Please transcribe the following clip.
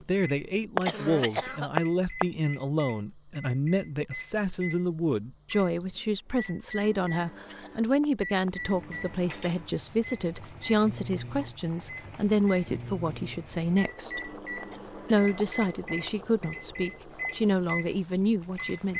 There they ate like wolves, and I left the inn alone, and I met the assassins in the wood. Joy wished presents laid on her, and when he began to talk of the place they had just visited, she answered his questions, and then waited for what he should say next. No, decidedly she could not speak. She no longer even knew what she had meant